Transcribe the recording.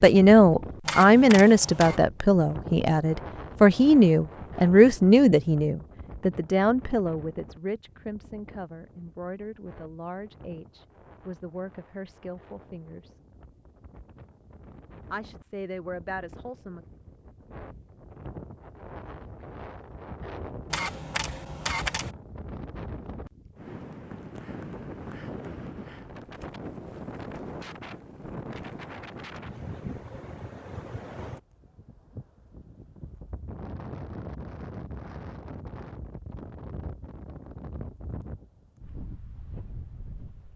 But I'm in earnest about that pillow," he added, for he knew, and Ruth knew that he knew, that the down pillow with its rich crimson cover embroidered with a large H was the work of her skillful fingers. "I should say they were about as wholesome